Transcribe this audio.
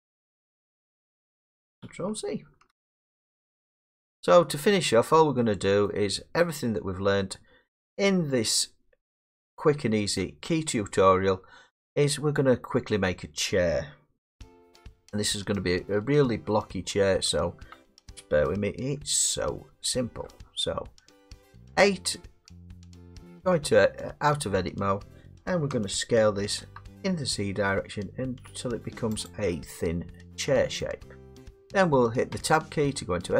Control-C. So to finish off, all we're going to do is everything that we've learned in this quick and easy key tutorial is we're going to quickly make a chair. And this is going to be a really blocky chair, so just bear with me. It's so simple. So 8, going to out of edit mode, and we're going to scale this in the Z direction until it becomes a thin chair shape. Then we'll hit the tab key to go into